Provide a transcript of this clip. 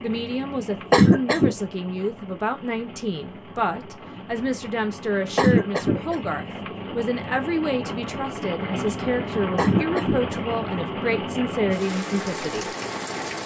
The medium was a thin, nervous-looking youth of about 19, but, as Mr. Dempster assured Mr. Hogarth, was in every way to be trusted, as his character was irreproachable and of great sincerity and simplicity.